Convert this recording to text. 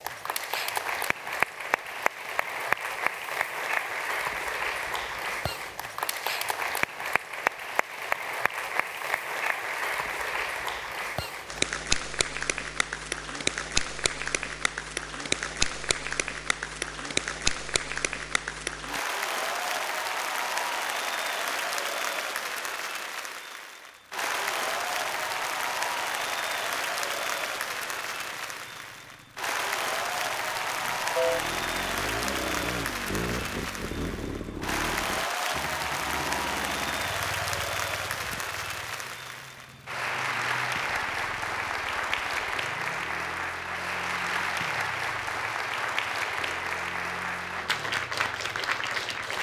(no speech)